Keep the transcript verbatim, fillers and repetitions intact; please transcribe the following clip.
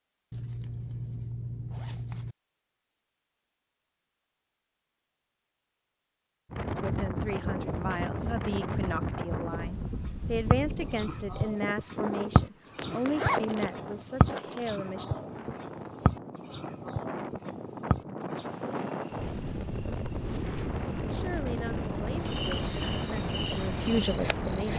Within three hundred miles of the equinoctial line. They advanced against it in mass formation, only to be met with such a pale emission. Surely none complained to the consenting from the pugilist demand.